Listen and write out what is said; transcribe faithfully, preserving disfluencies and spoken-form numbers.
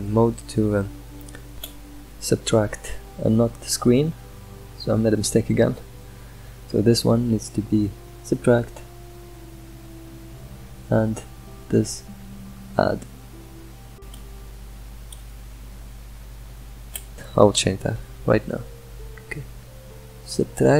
mode to uh, subtract unlocked screen, so I made a mistake again. So this one needs to be subtract and this add. I'll change that right now. Okay, subtract